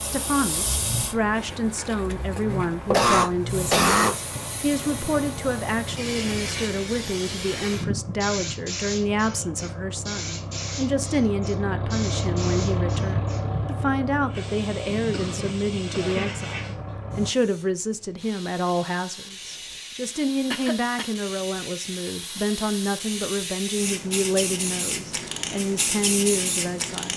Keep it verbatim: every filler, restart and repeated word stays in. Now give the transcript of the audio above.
Stephanus thrashed and stoned everyone who fell into his hands. He is reported to have actually administered a whipping to the Empress Dowager during the absence of her son, and Justinian did not punish him when he returned, to find out that they had erred in submitting to the exile, and should have resisted him at all hazards. Justinian came back in a relentless mood, bent on nothing but revenging his mutilated nose and his ten years of exile.